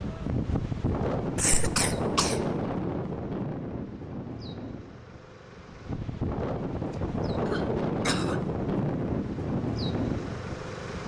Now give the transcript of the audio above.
(no speech)